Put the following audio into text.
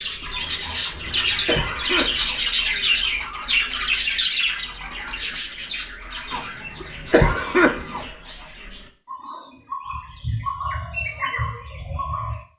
(no speech)